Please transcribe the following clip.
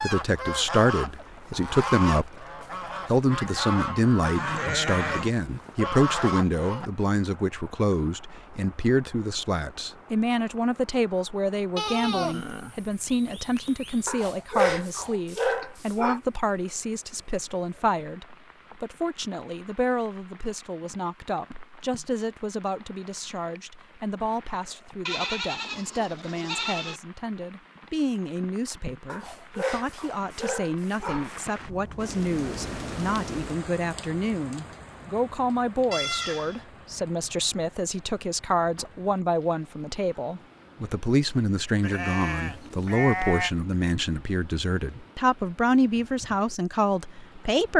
The detective started as he took them up, held them to the somewhat dim light, and started again. He approached the window, the blinds of which were closed, and peered through the slats. A man at one of the tables where they were gambling had been seen attempting to conceal a card in his sleeve, and one of the party seized his pistol and fired. But fortunately, the barrel of the pistol was knocked up, just as it was about to be discharged, and the ball passed through the upper deck instead of the man's head as intended. Being a newspaper, he thought he ought to say nothing except what was news, not even good afternoon. "Go call my boy, steward," said Mr. Smith as he took his cards one by one from the table. With the policeman and the stranger gone, the lower portion of the mansion appeared deserted. Top of Brownie Beaver's house and called, "Paper!"